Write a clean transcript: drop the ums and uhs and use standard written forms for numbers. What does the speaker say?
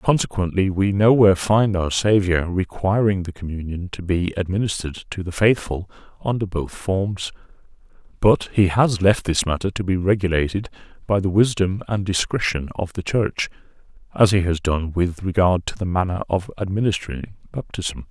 Consequently, we nowhere find our Saviour requiring the communion to be administered to the faithful under both forms. But he has left this matter to be regulated by the wisdom and discretion of the Church, as he has done with regard to the manner of administering baptism.